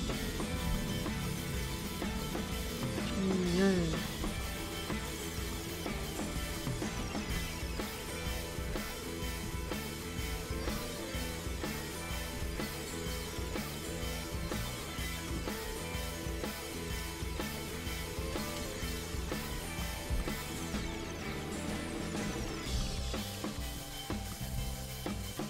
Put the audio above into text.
(no speech)